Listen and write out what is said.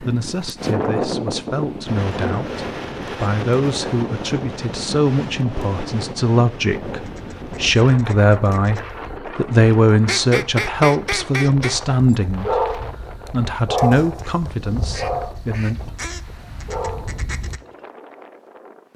The necessity of this was felt, no doubt, by those who attributed so much importance to logic, showing thereby that they were in search of helps for the understanding, and had no confidence in the